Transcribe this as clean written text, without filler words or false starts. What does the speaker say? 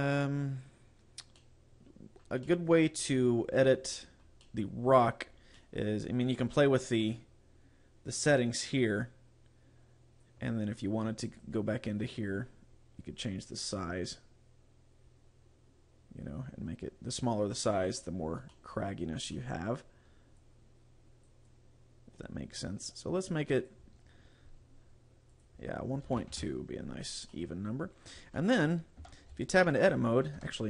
A good way to edit the rock is, I mean, you can play with the settings here, and then if you wanted to go back into here, you could change the size, you know, and make it, the smaller the size, the more cragginess you have, if that makes sense. So let's make it, yeah, 1.2 would be a nice even number. And then if you tab into edit mode, actually